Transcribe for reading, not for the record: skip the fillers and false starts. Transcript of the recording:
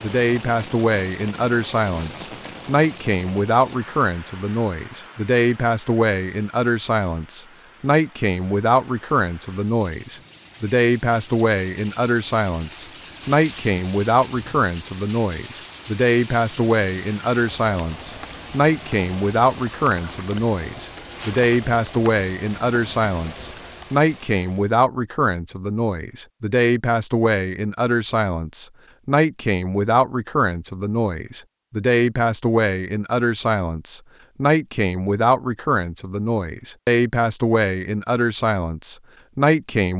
The day passed away in utter silence. Night came without recurrence of the noise. The day passed away in utter silence. Night came without recurrence of the noise. The day passed away in utter silence. Night came without recurrence of the noise. The day passed away in utter silence. Night came without recurrence of the noise. The day passed away in utter silence. Night came without recurrence of the noise. The day passed away in utter silence. Night came without recurrence of the noise. The day passed away in utter silence. Night came without recurrence of the noise. The day passed away in utter silence. Night came